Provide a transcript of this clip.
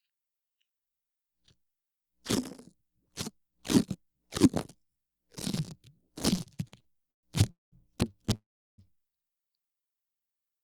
(no speech)